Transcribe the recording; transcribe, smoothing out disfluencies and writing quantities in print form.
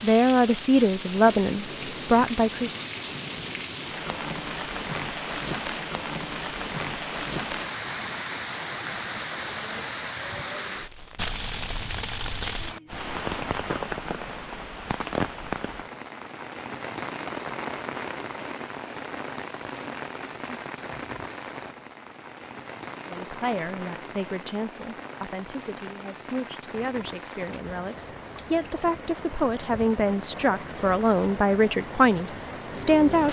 There are the cedars of Lebanon, brought by Christians. Fire in that sacred chancel. Authenticity has smooched the other Shakespearean relics, yet the fact of the poet having been struck for alone by Richard Quiney stands out